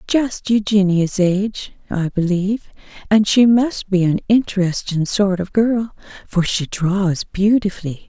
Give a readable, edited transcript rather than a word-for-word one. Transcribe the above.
Just Eugenia's age, I believe, and she must be an interesting sort of girl, for she draws beautifully.